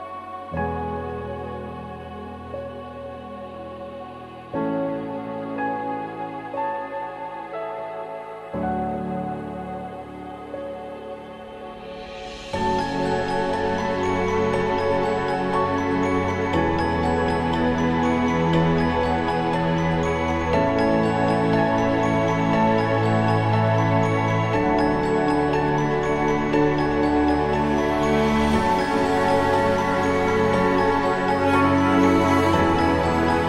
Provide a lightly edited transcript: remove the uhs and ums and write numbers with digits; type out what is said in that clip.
(no speech)